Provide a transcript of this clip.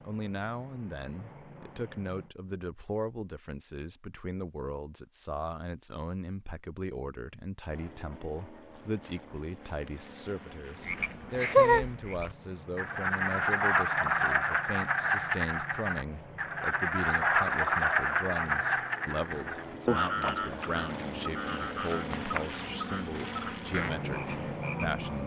Only now and then it took note of the deplorable differences between the worlds it saw and its own impeccably ordered and tidy temple with its equally tidy servitors. There came to us, as though from immeasurable distances, a faint, sustained thrumming, like the beating of countless muffled drums, leveled. Its mountains were ground and shaped into cold and polished symbols, geometric, fashioned